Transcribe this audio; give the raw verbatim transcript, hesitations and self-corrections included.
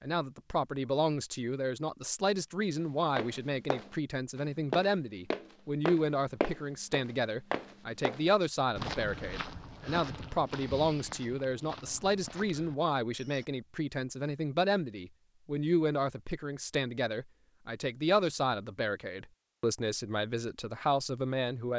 And now that the property belongs to you, there is not the slightest reason why we should make any pretense of anything but enmity. When you and Arthur Pickering stand together, I take the other side of the barricade. And now that the property belongs to you, there is not the slightest reason why we should make any pretense of anything but enmity. When you and Arthur Pickering stand together, I take the other side of the barricade. In my visit to the house of a man who had